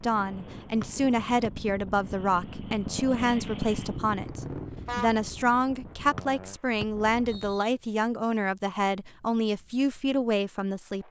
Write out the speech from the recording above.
looked on, and soon a head appeared above the rock, and 2 hands were placed upon it. Then a strong, cap-like spring landed the lithe young owner of the head only a few feet away from the sleeper.